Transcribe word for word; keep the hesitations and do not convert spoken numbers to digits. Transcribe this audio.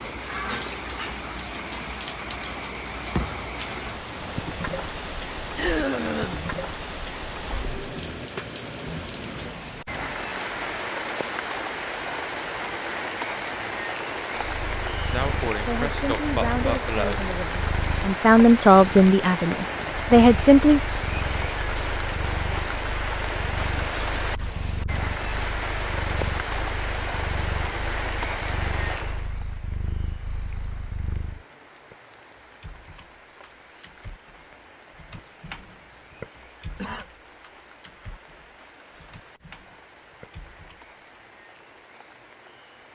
And found themselves in the avenue. They had simply